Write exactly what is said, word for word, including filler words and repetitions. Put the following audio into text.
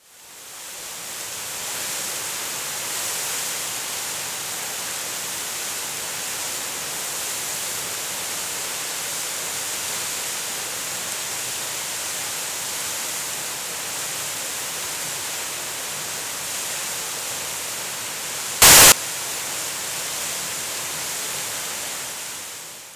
(no speech)